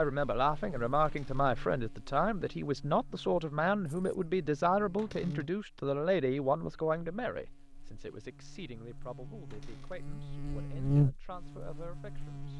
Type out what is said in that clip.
I remember laughing and remarking to my friend at the time that he was not the sort of man whom it would be desirable to introduce to the lady one was going to marry, since it was exceedingly probable that the acquaintance would end in a transfer of her affections.